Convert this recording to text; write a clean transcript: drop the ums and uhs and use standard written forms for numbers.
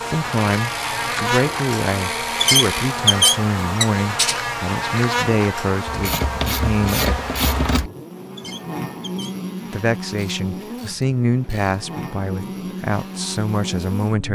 Sometimes we break away 2 or 3 times during the morning, and each missed day at first came the vexation of seeing noon pass by without so much as a momentary